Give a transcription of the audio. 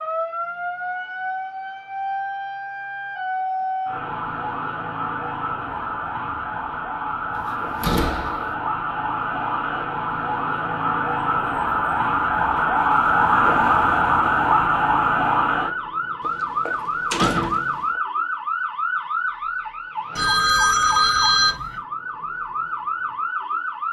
(no speech)